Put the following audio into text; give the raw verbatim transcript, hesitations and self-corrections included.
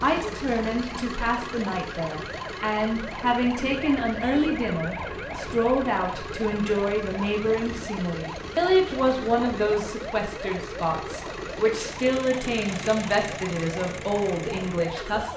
I determined to pass the night there, and, having taken an early dinner, strolled out to enjoy the neighbouring scenery. The village was one of those sequestered spots which still retain some vestiges of old English custom.